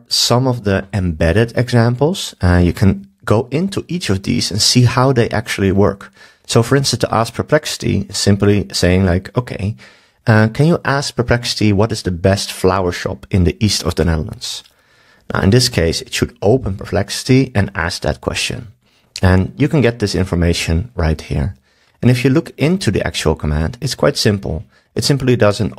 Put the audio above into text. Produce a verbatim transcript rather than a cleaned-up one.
some of the embedded examples. Uh, you can go into each of these and see how they actually work. So for instance, to ask Perplexity is simply saying like, okay, uh, can you ask Perplexity what is the best flower shop in the east of the Netherlands? Now, in this case, it should open Perplexity and ask that question. And you can get this information right here. And if you look into the actual command, it's quite simple. It simply does an